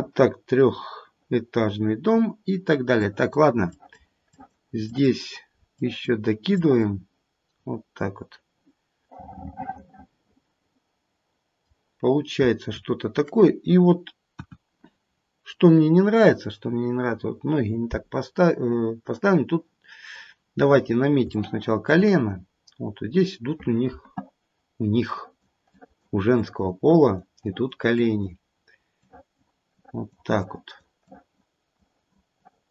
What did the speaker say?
Так, трехэтажный дом и так далее. Так, ладно. Здесь еще докидываем. Вот так вот. Получается что-то такое. И вот что мне не нравится, вот ноги не так поставлены. Тут давайте наметим сначала колено. Вот здесь идут у них у женского пола идут колени. Вот так вот.